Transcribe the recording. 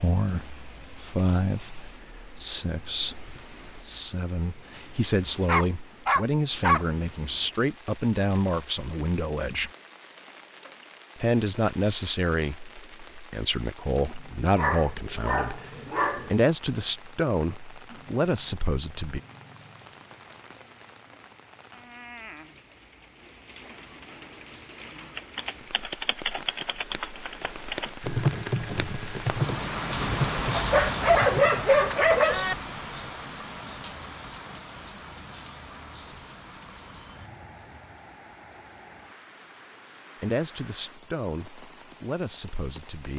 4, 5, 6, 7, he said slowly, wetting his finger and making straight up and down marks on the window ledge. "Pen is not necessary," answered Nicole, not at all confounded. "And as to the stone, let us suppose it to be." And as to the stone, let us suppose it to be